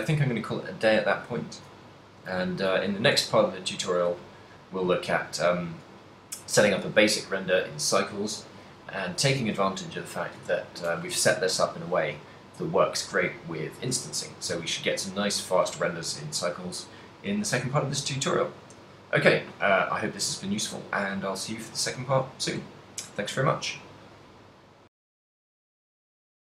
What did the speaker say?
I think I'm going to call it a day at that point. And in the next part of the tutorial, we'll look at setting up a basic render in Cycles and taking advantage of the fact that we've set this up in a way that works great with instancing. So we should get some nice fast renders in Cycles in the second part of this tutorial. Okay, I hope this has been useful, and I'll see you for the second part soon. Thanks very much.